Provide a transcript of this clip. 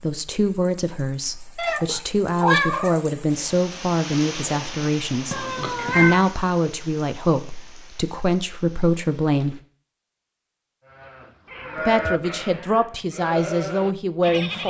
Those 2 words of hers, which 2 hours before would have been so far beneath his aspirations, had now power to relight hope, to quench reproach or blame. Petrovich had dropped his eyes as though he were in